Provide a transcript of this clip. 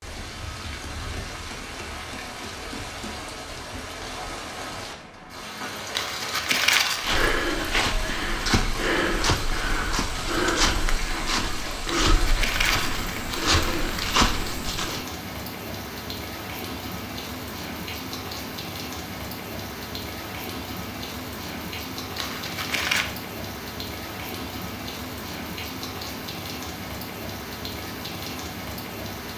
(no speech)